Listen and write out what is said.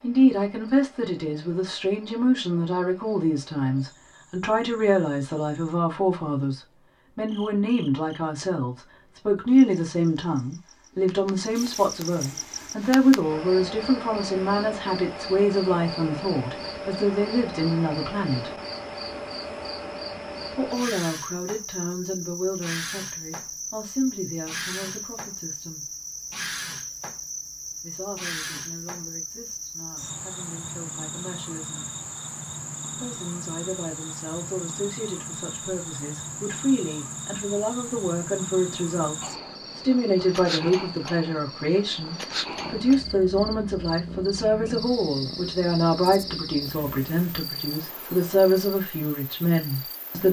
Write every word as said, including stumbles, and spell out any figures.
Indeed, I confess that it is with a strange emotion that I recall these times, and try to realize the life of our forefathers, men who were named like ourselves, spoke nearly the same tongue, lived on the same spots of earth, and therewithal were as different from us in manners, habits, ways of life and thought, as though they lived in another planet. For all our crowded towns and bewildering factories are simply the outcome of the profit system. This art no longer exists now, having been killed by commercialism. Persons, either by themselves or associated for such purposes, would freely, and for the love of the work and for its results, stimulated by the hope of the pleasure of creation, produce those ornaments of life for the service of all, which they are now bribed to produce or pretend to produce for the service of a few rich men.